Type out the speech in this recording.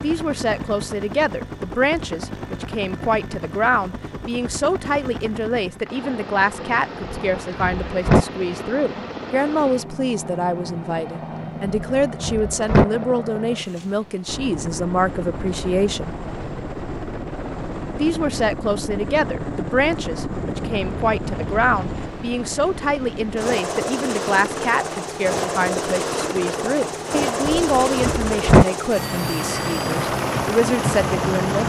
These were set closely together, the branches, which came quite to the ground, being so tightly interlaced that even the glass cat could scarcely find a place to squeeze through. Grandma was pleased that I was invited, and declared that she would send a liberal donation of milk and cheese as a mark of appreciation. These were set closely together, the branches, which came quite to the ground, being so tightly interlaced that even the glass cat could scarcely find a place to squeeze through. They had gleaned all the information they could from these speakers, the wizard said to Glinda,